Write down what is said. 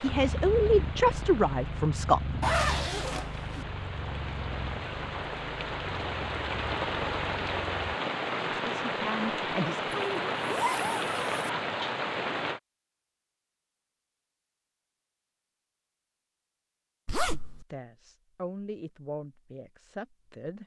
He has only just arrived from Scotland. As he can, and his There's only it won't be accepted.